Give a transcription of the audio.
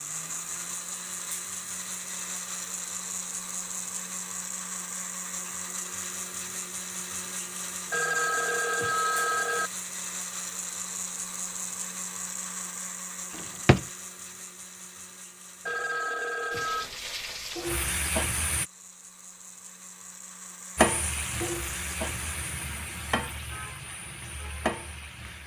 (no speech)